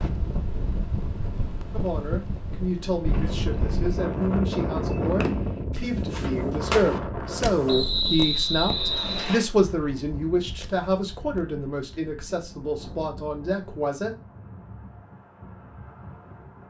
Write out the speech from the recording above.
Upon can you tell me whose ship this is and whom she has aboard? Peeved to being disturbed. So, he snapped, this was the reason you wished to have us quartered in the most inaccessible spot on deck, was it?